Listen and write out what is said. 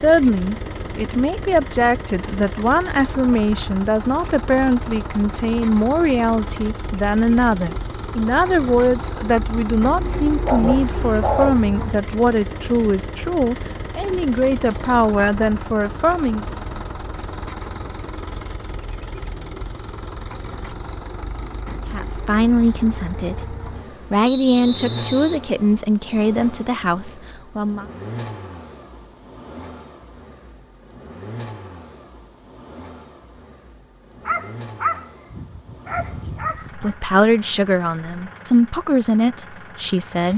Thirdly, it may be objected that one affirmation does not apparently contain more reality than another. In other words, that we do not seem to need for affirming that what is true any greater power than for affirming Cat finally consented. Raggedy Ann took 2 of the kittens and carried them to the house, while with powdered sugar on them. "Some puckers in it," she said.